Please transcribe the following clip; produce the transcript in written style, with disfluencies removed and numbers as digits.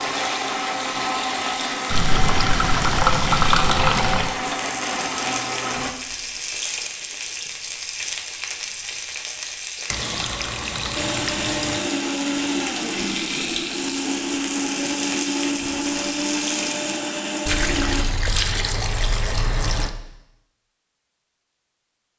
(no speech)